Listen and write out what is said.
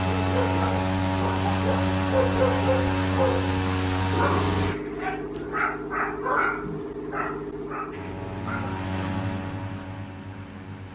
(no speech)